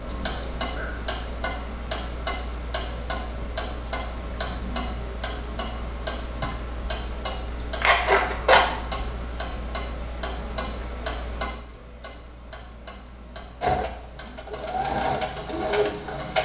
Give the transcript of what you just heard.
(no speech)